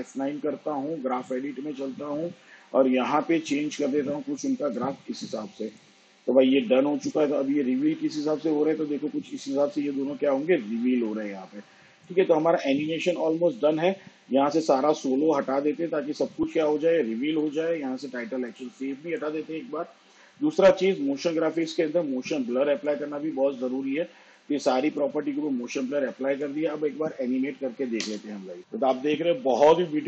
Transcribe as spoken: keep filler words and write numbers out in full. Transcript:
F nine करता हूँ, graph edit में चलता हूँ और यहाँ पे चेंज कर देता हूँ कुछ उनका ग्राफ इस हिसाब से। तो भाई ये डन हो चुका है। तो अब ये रिवील किस हिसाब से हो रहे हैं, तो देखो कुछ इस हिसाब से ये दोनों क्या होंगे, रिवील हो रहे हैं यहाँ पे। ठीक है, तो हमारा एनिमेशन ऑलमोस्ट डन है। यहाँ से सारा सोलो हटा देते हैं ताकि सब कुछ क्या हो जाए, रिवील हो जाए। यहाँ से टाइटल एक्शन सेव भी हटा देते हैं एक बार। दूसरा चीज, मोशन ग्राफिक्स के अंदर मोशन ब्लर अप्लाई करना भी बहुत जरूरी है। तो ये सारी प्रॉपर्टी को मोशन ब्लर अप्लाई कर दिया। अब एक बार एनिमेट करके देख लेते हैं हम लोग। तो आप देख रहे हैं बहुत ही